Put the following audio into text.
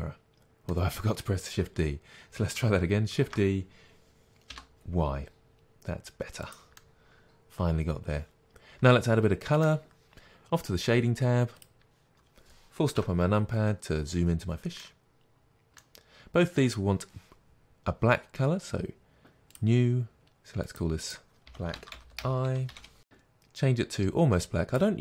Although I forgot to press Shift D. So let's try that again. Shift D, Y. That's better. Finally got there. Now let's add a bit of colour. Off to the shading tab. Full stop on my numpad to zoom into my fish. Both these will want a black colour, so new. So let's call this black eye. Change it to almost black. I don't